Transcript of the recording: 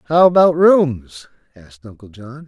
"How about rooms?" asked Uncle John.